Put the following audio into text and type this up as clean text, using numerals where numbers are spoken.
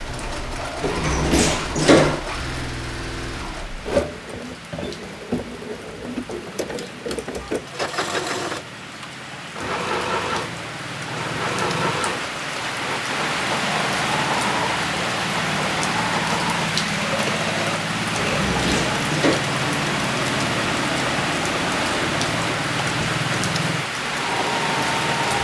(no speech)